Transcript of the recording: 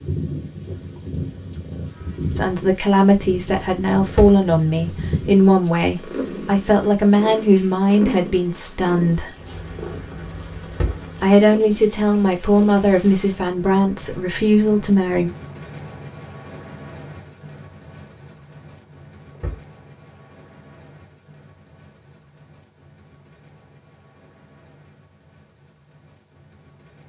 Under the calamities that had now fallen on me, in one way, I felt like a man whose mind had been stunned. I had only to tell my poor mother of Mrs. Van Brandt's refusal to marry me.